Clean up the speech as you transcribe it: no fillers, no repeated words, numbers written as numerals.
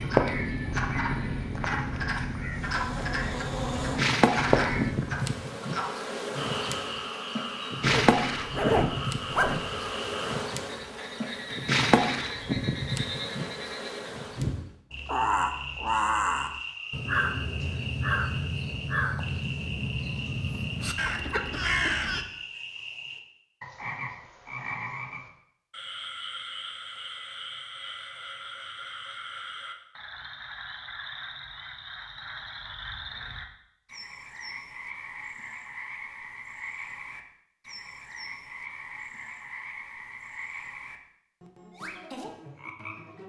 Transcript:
(no speech)